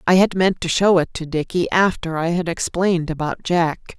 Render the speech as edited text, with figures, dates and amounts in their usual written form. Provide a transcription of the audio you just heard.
I had meant to show it to Dickie after I had explained about Jack.